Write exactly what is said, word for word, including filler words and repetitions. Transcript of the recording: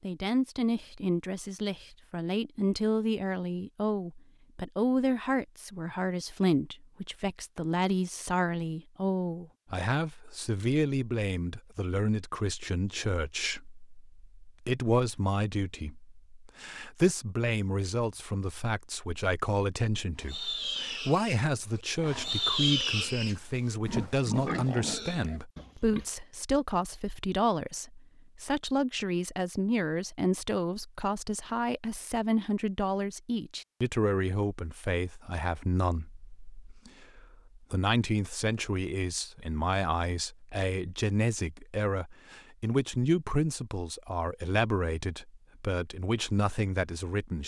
They danced a nicht in dresses licht, fra late until the early, oh, but oh, their hearts were hard as flint, which vexed the laddies sorely, oh. I have severely blamed the learned Christian Church. It was my duty. This blame results from the facts which I call attention to. Why has the Church decreed concerning things which it does not understand? Boots still cost fifty dollars. Such luxuries as mirrors and stoves cost as high as seven hundred dollars each. Literary hope and faith I have none. The nineteenth century is, in my eyes, a genesic era in which new principles are elaborated, but in which nothing that is written